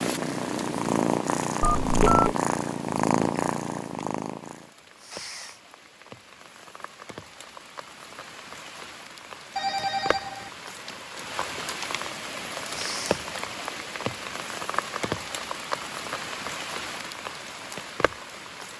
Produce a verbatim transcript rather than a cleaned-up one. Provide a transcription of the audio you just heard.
(no speech)